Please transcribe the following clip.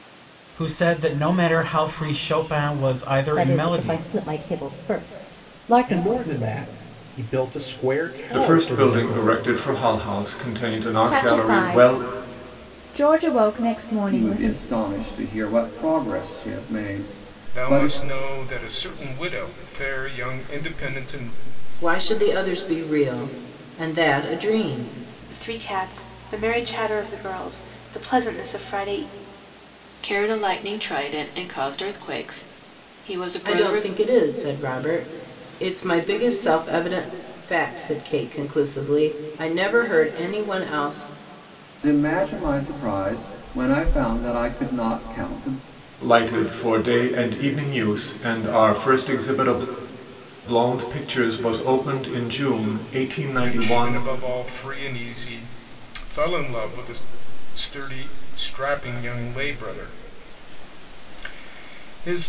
who said that no matter how free Chopin was either in melody... That is, if I slip my cable first. And more than that, he built a square tower. The first building erected for Hull House contained an art gallery well... George awoke next morning. He would be astonished to hear what progress she has made. Thou must know that a certain widow, fair, young, independent, and... Why should the others be real, and that a dream? The 3 cats, the merry chatter of the girls, the pleasantness of Friday... Carried a lightning trident and caused earthquakes. He was a brother... I don't think it is, said Robert. It's my biggest self-evident fact, said Kate conclusively. I never heard anyone else... Imagine my surprise when I found that I could not count them. Lighted for day and evening use, and our first exhibit of Blonde Pictures was opened in June 1891. And above all, free and easy, fell in love with a sturdy, strapping young lay brother. His